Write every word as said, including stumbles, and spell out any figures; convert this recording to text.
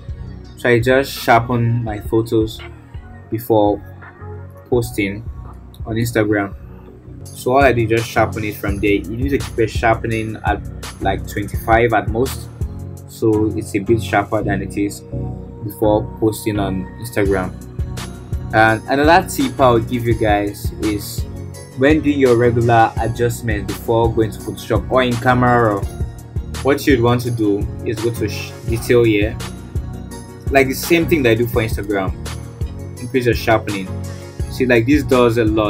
So I just sharpen my photos before posting on Instagram. So all I did, just sharpen it from there. You need to keep a sharpening at like twenty-five at most, so it's a bit sharper than it is before posting on Instagram. And another tip I'll give you guys is, when doing your regular adjustment before going to Photoshop or in Camera Raw, what you'd want to do is go to detail here, like the same thing that I do for Instagram. Increase your sharpening. See, like this does a lot.